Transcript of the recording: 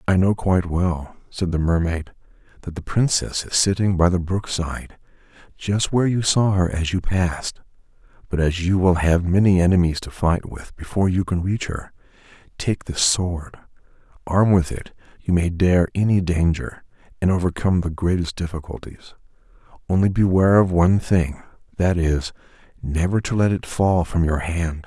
"I know quite well," said the mermaid, "that the princess is sitting by the brookside, just where you saw her as you passed. But as you will have many enemies to fight with before you can reach her, take this sword. Armed with it, you may dare any danger and overcome the greatest difficulties. Only beware of one thing, that is, never to let it fall from your hand.